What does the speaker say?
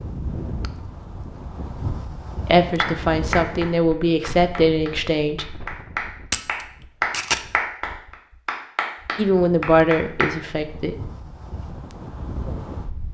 Efforts to find something that will be accepted in exchange. Even when the barter is affected.